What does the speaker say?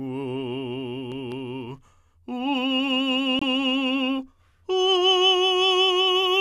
(no speech)